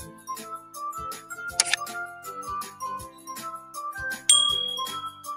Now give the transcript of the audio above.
(no speech)